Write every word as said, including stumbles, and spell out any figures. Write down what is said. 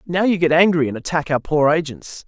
Now you get angry and attack our poor agents.